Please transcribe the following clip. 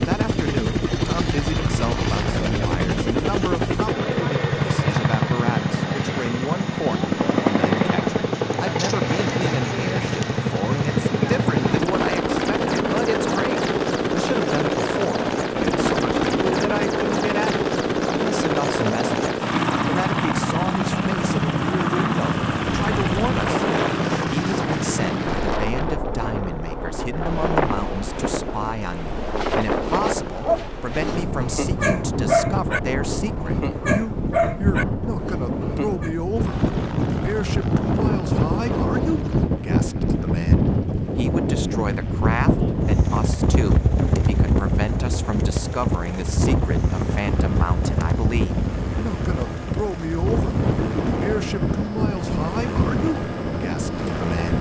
That afternoon, Tom busied himself about some wires and a number of complicated pieces of apparatus which were in one corner of the main cabin. I've never been in an airship before, and it's different than what I expected, but it's great. I should have done it before. There's so much to do that I couldn't get at it. I'm going to send off some messages. The Renegade saw his face in the rear window and tried to warn us. He has been sent by a band of diamond makers hidden among the mountains to spy on me, and if possible, prevent me from seeking to discover their secret. You're not gonna throw me over with the airship 2 miles high, are you? Gasped the man. He would destroy the craft and us too, if he could prevent us from discovering the secret of Phantom Mountain, I believe. You're not gonna throw me over with the airship 2 miles high, are you? Gasped the man.